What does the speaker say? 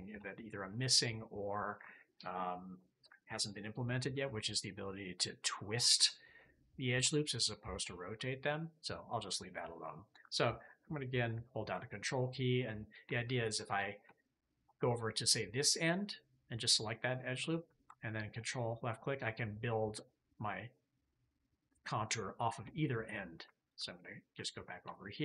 that either I'm missing or hasn't been implemented yet, which is the ability to twist the edge loops as opposed to rotate them. So I'll just leave that alone. So I'm going to again hold down the Control key, and the idea is if I go over to say this end and just select that edge loop and then Control left click, I can build my contour off of either end. So I'm going to just go back over here.